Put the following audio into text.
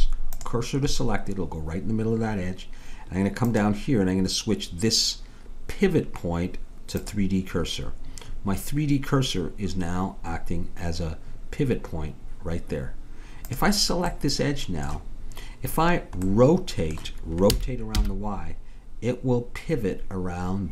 cursor to selected, it'll go right in the middle of that edge. And I'm going to come down here and I'm going to switch this pivot point to 3D cursor. My 3D cursor is now acting as a pivot point right there. If I select this edge now, if I rotate around the Y, it will pivot around